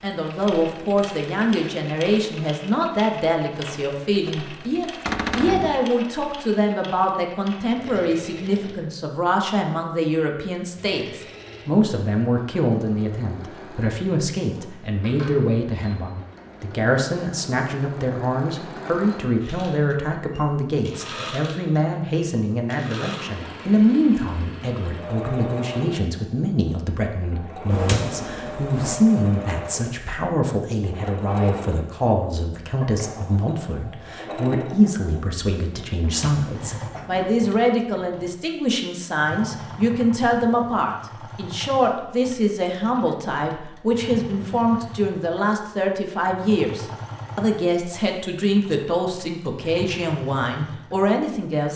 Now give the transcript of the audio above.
And although of course the younger generation has not that delicacy of feeling, yet I will talk to them about the contemporary significance of Russia among the European states. Most of them were killed in the attempt, but a few escaped and made their way to Henbach. The garrison, snatching up their arms, hurried to repel their attack upon the gates, every man hastening in that direction. In the meantime, Edward opened negotiations with many of the Breton lords, who, seeing that such powerful aid had arrived for the cause of the Countess of Montfort, were easily persuaded to change sides. By these radical and distinguishing signs, you can tell them apart. In short, this is a humble type which has been formed during the last 35 years. Other guests had to drink the toasts in Caucasian wine or anything else